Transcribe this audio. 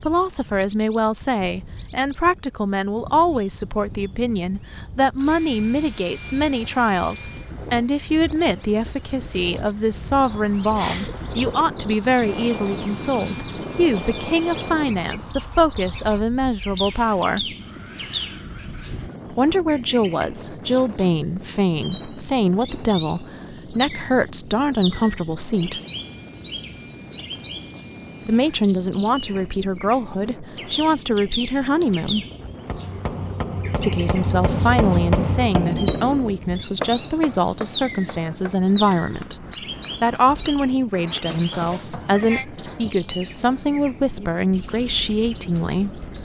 Philosophers may well say, and practical men will always support the opinion, that money mitigates many trials, and if you admit the efficacy of this sovereign balm, you ought to be very easily consoled, you, the king of finance, the focus of immeasurable power. Wonder where Jill was. Jill Fane. Sane, what the devil. Neck hurts, darned uncomfortable seat. The matron doesn't want to repeat her girlhood. She wants to repeat her honeymoon. Instigate himself finally into saying that his own weakness was just the result of circumstances and environment. That often when he raged at himself, as an egotist, something would whisper ingratiatingly,